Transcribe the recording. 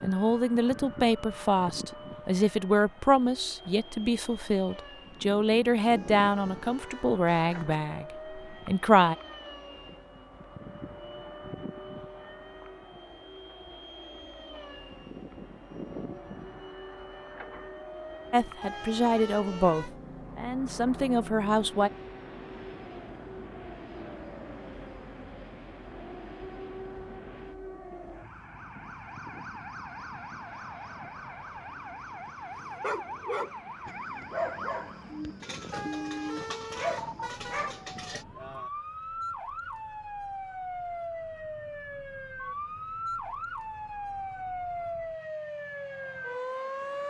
and holding the little paper fast, as if it were a promise yet to be fulfilled, Jo laid her head down on a comfortable rag bag and cried. Death had presided over both, and something of her housewife.